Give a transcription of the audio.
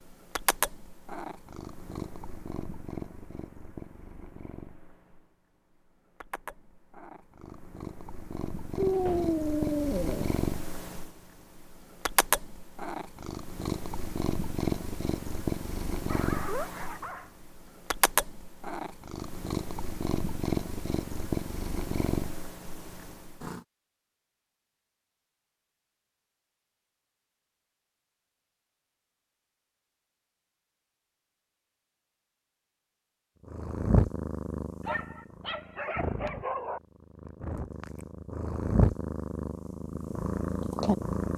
(no speech)